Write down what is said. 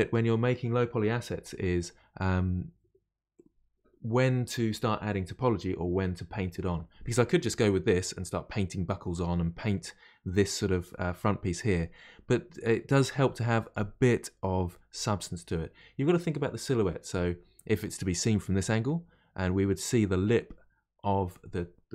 when you're making low poly assets is when to start adding topology or when to paint it on. Because I could just go with this and start painting buckles on and paint this sort of front piece here, but it does help to have a bit of substance to it. You've got to think about the silhouette. So if it's to be seen from this angle, and we would see the lip of the